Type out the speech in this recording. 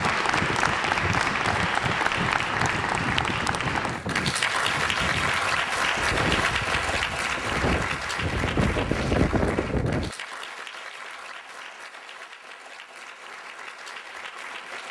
(no speech)